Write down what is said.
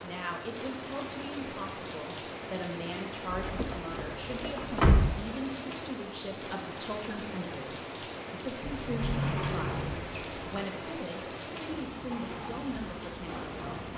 Now, it is held to be impossible that a man charged with murder should be appointed even to the stewardship of the Chiltern Hundreds. At the conclusion of the trial, when acquitted, he may spend the still member for Canterville